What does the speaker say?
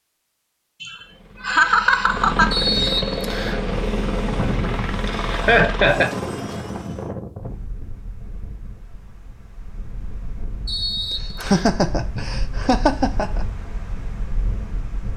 (no speech)